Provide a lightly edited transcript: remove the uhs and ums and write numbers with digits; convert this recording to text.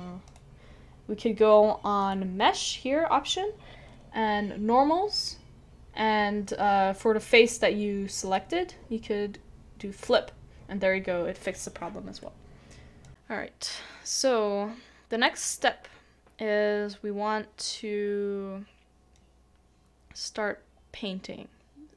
We could go on mesh here option and normals, and for the face that you selected, you could do flip, and there you go, it fixed the problem as well. Alright, so the next step is we want to start painting.